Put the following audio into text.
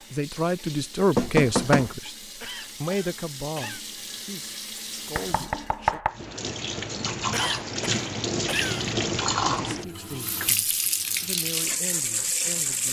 They tried to disturb Chaos Vanquished. Made a cabal. Hissed, scolded, the merry ending.